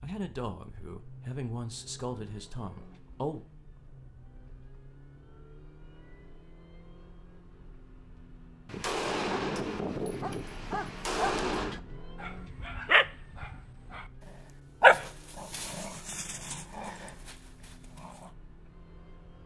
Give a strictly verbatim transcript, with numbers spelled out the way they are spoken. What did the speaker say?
I had a dog who, having once scalded his tongue, oh,